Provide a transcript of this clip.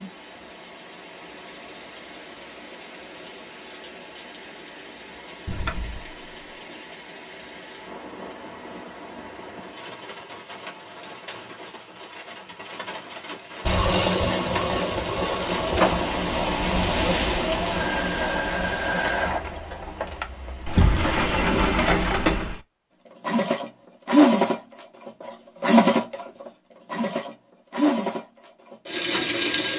(no speech)